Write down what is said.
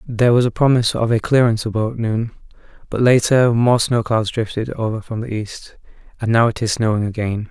There was a promise of a clearance about noon, but later more snow clouds drifted over from the east, and now it is snowing again.